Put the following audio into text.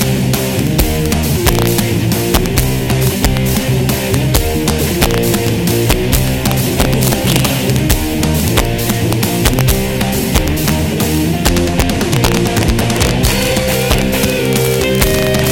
(no speech)